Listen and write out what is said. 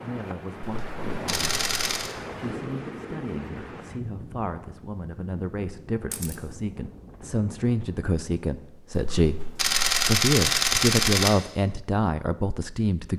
Mira was watchful of her. She seemed studying her to see how far this woman of another race differed from the Kosekin. Sounds strange to the Kosekin, said she. For here, to give up your love and to die are both esteemed to the